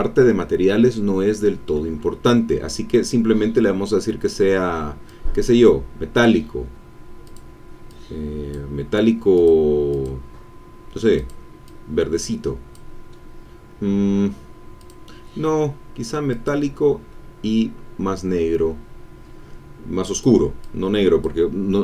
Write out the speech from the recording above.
parte de materiales no es del todo importante, así que simplemente le vamos a decir que sea, qué sé yo, metálico, no sé, verdecito, no, quizá metálico y más negro, más oscuro, no negro, porque no